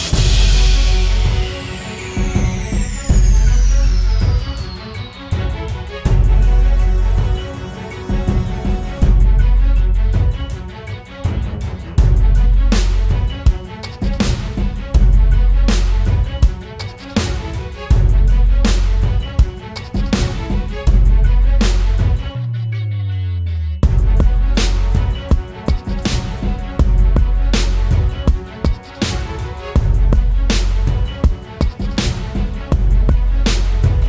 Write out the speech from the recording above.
(no speech)